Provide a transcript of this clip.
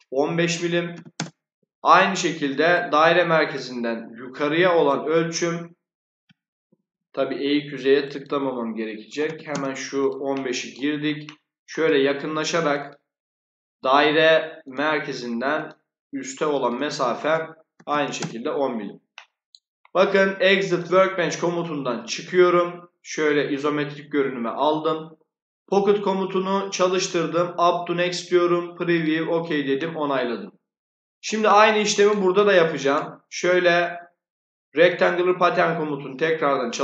15 milim. Aynı şekilde daire merkezinden yukarıya olan ölçüm, tabi eğik yüzeye tıklamamam gerekecek. Hemen şu 15'i girdik. Şöyle yakınlaşarak daire merkezinden üste olan mesafem aynı şekilde 10 milim. Bakın Exit Workbench komutundan çıkıyorum. Şöyle izometrik görünüme aldım. Pocket komutunu çalıştırdım. Up to next diyorum. Preview OK dedim. Onayladım. Şimdi aynı işlemi burada da yapacağım. Şöyle Rectangular Pattern komutunu tekrardan çalıştırdım.